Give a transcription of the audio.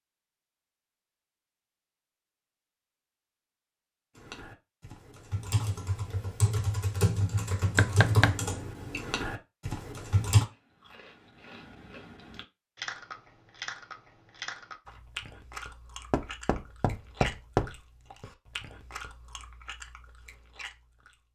(no speech)